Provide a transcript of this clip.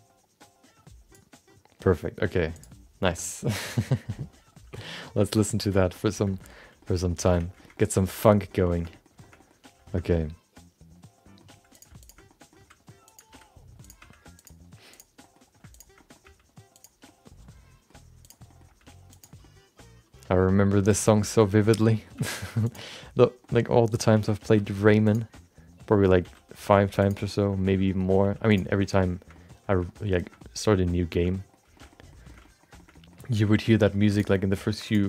Perfect. Okay. Nice. Let's listen to that for some time. Get some funk going. Okay. I remember this song so vividly. Like all the times I've played Rayman, probably like 5 times or so, maybe even more. I mean, every time I start a new game, you would hear that music like in the first few